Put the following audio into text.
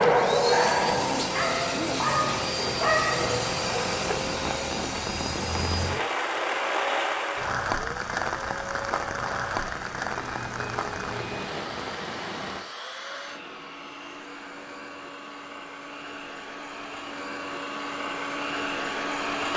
(no speech)